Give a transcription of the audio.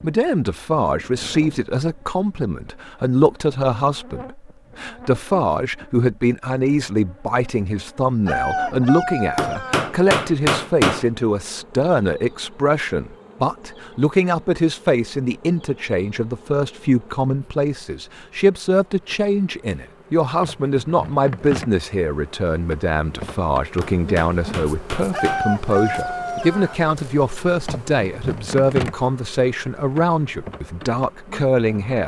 Madame Defarge received it as a compliment, and looked at her husband. Defarge, who had been uneasily biting his thumbnail and looking at her, collected his face into a sterner expression. But, looking up at his face in the interchange of the first few commonplaces, she observed a change in it. "Your husband is not my business here," returned Madame Defarge, looking down at her with perfect composure. "Give an account of your first day at observing conversation around you, with dark curling hair,